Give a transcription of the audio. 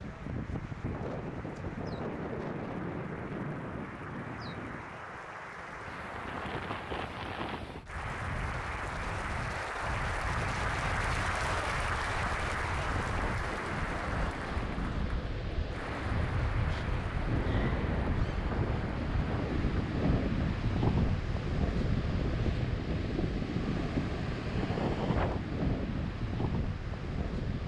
(no speech)